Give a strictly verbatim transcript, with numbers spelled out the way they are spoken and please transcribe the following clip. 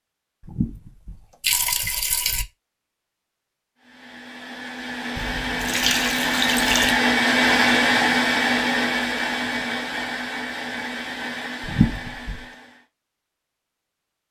(no speech)